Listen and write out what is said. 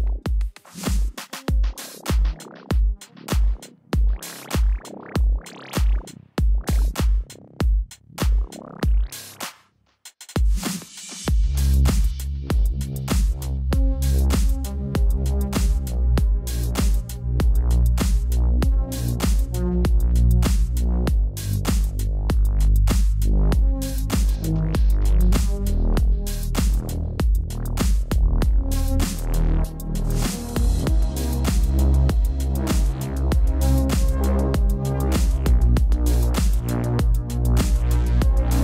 (no speech)